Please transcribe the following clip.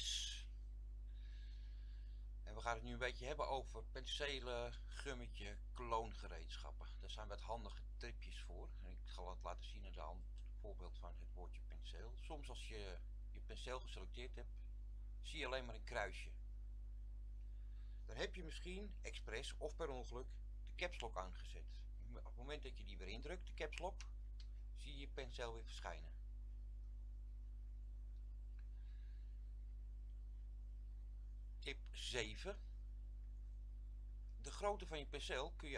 is. En we gaan het nu een beetje hebben over penselen, gummetje, kloongereedschappen. Daar zijn wat handige tripjes voor. En ik zal het laten zien aan het voorbeeld van het woordje penseel. Soms als je je penseel geselecteerd hebt, zie je alleen maar een kruisje. Dan heb je misschien expres of per ongeluk de caps lock aangezet. Op het moment dat je die weer indrukt, de caps lock, zie je je penseel weer verschijnen. Tip 7. De grootte van je penseel kun je